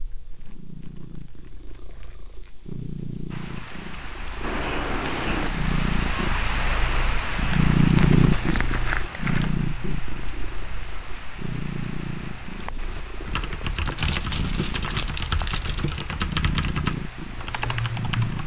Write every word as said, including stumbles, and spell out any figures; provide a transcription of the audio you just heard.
(no speech)